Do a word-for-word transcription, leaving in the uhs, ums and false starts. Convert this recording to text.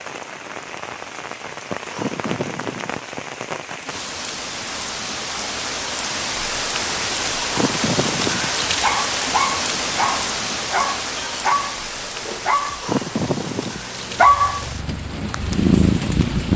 (no speech)